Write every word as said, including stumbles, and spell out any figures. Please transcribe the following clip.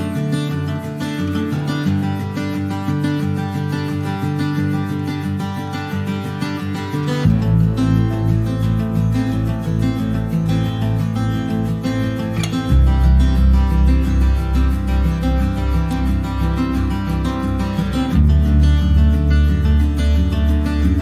(no speech)